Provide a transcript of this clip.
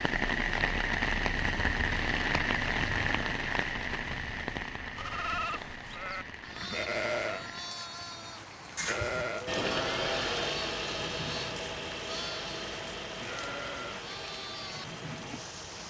(no speech)